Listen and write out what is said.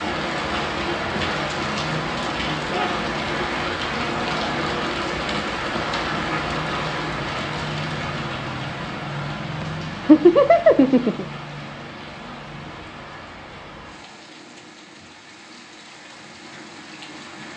(no speech)